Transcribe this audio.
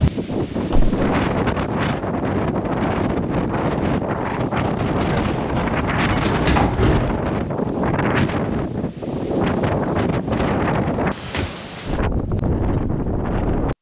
(no speech)